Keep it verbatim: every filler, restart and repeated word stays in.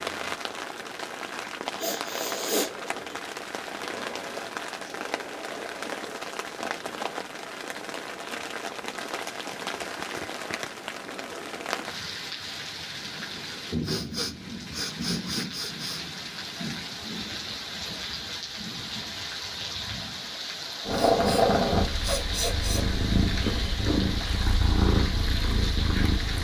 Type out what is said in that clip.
(no speech)